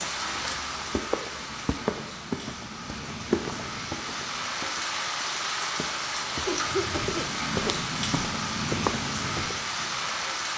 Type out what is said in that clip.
(no speech)